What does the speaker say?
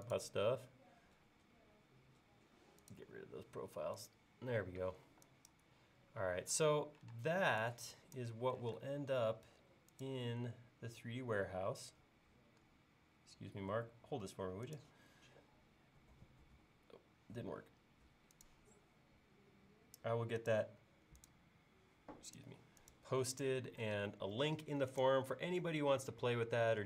hot stuff. Get rid of those profiles. There we go. All right, so that is what will end up in the 3D warehouse. Excuse me, Mark. Hold this for me, would you? Oh, didn't work. I will get that, excuse me, posted and a link in the forum for anybody who wants to play with that or